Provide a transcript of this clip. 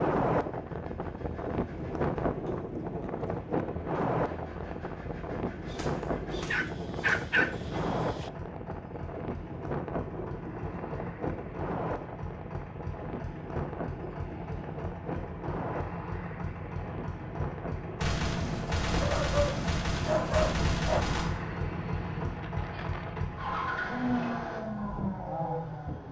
(no speech)